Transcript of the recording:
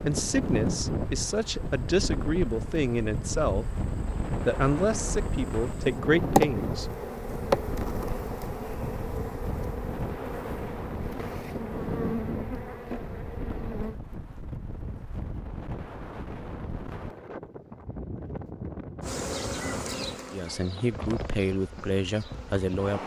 And sickness is such a disagreeable thing in itself that unless sick people take great pains Yes, and he grew pale with pleasure as a lawyer